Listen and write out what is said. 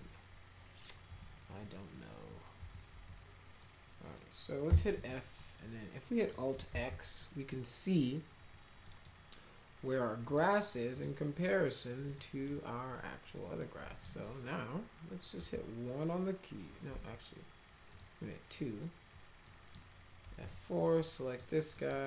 I don't know. Alright, so let's hit F, and then if we hit Alt X, we can see where our grass is in comparison to our actual other grass. So now let's just hit 1 on the key. No, actually, we hit 2. F4, select this guy.